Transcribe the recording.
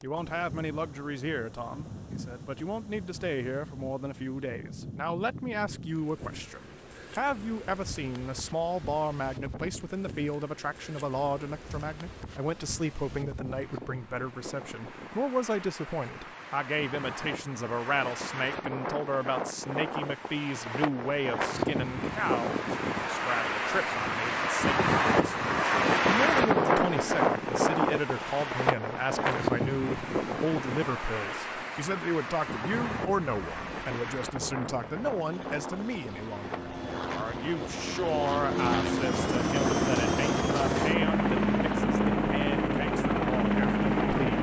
"You won't have many luxuries here, Tom," he said, "but you won't need to stay here for more than a few days. Now let me ask you a question. Have you ever seen a small bar magnet placed within the field of attraction of a large electromagnet?" I went to sleep hoping that the night would bring better reception, nor was I disappointed. I gave imitations of a rattlesnake and told her about Snaky McPhee's new way of skinning cows, and described the trips I made to St. Louis. The morning of the 22nd, the city editor called me in and asked me if I knew old liver pills. He said that he would talk to you or no one, and would just as soon talk to no one as to me any longer. "Are you sure," I says to him, "that it ain't the hand that mixes the pancakes that long after you leave?"